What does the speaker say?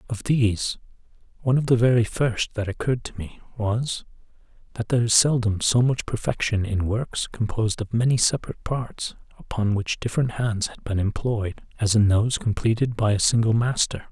Of these, one of the very first that occurred to me was that there is seldom so much perfection in works composed of many separate parts upon which different hands had been employed as in those completed by a single master.